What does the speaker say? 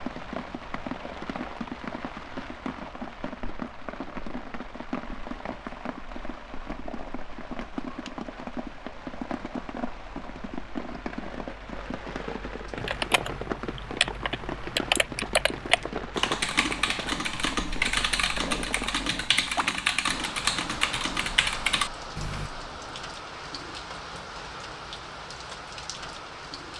(no speech)